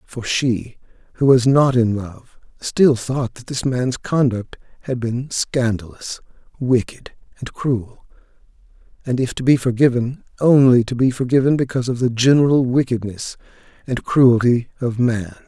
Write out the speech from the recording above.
for she, who was not in love, still thought that this man's conduct had been scandalous, wicked, and cruel. And if to be forgiven, only to be forgiven because of the general wickedness and cruelty of man.